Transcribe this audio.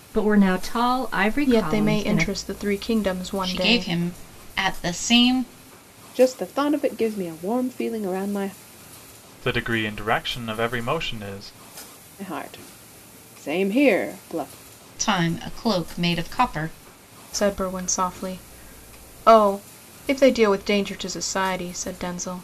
but were now tall ivory columns. Yet they may interest the three kingdoms one day. She gave him at the same... Just the thought of it gives me a warm feeling around my... The degree and direction of every motion is... My heart. Same here, Bluff. Time, a cloak made of copper, said Berwin softly. Oh, if they deal with danger to society, said Denzel.